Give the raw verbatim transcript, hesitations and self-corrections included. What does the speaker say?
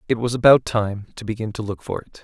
It was about time to begin to look for it.